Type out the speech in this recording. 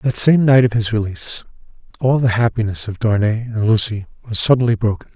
That same night of his release, all the happiness of Darnay and Lucy was suddenly broken.